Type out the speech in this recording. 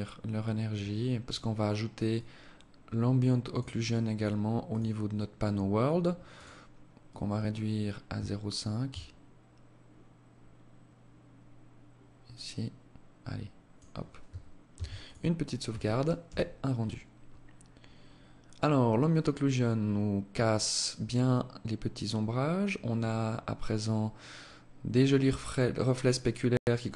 leur énergie, parce qu'on va ajouter l'ambient occlusion également au niveau de notre panneau world, qu'on va réduire à 0,5. Ici, allez, hop. Une petite sauvegarde et un rendu. Alors, l'ambient occlusion nous casse bien les petits ombrages. On a à présent des jolis reflets spéculaires qui